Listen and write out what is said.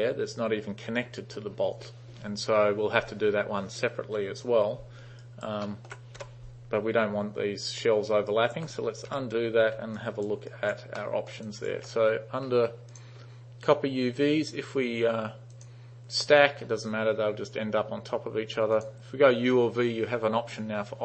that's not even connected to the bolt, and so we'll have to do that one separately as well. But we don't want these shells overlapping, so let's undo that and have a look at our options there. So under copper UVs, if we stack, it doesn't matter, they'll just end up on top of each other. If we go U or V, you have an option now for